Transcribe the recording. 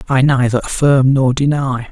I neither affirm nor deny.